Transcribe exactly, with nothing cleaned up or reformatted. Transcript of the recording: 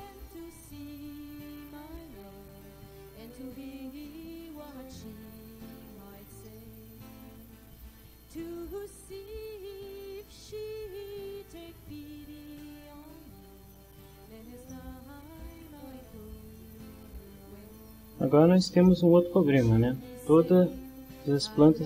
to see my Lord, and to hear what she might say, to see if she take pity on me, and as time I go away. Agora nós temos um outro problema, né? Todas as plantas